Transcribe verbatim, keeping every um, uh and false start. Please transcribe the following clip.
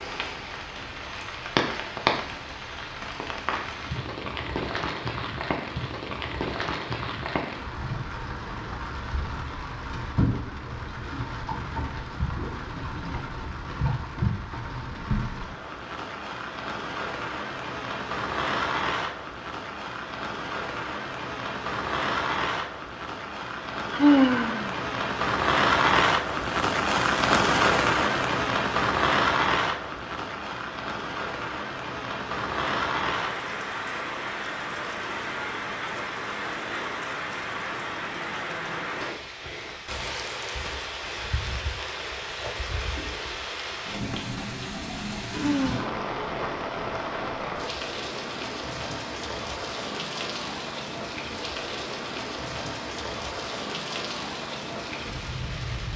(no speech)